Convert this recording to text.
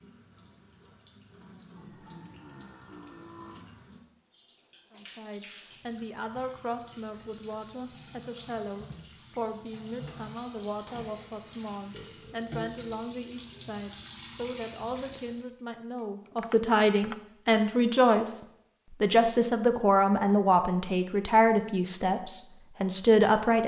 Right. And the other crossed Mirkwood Water at the shallows, for being midsummer the water was but small, and went along the east side, so that all the kindred might know of the tiding, and rejoice. The justice of the quorum and the wapentake retired a few steps, and stood upright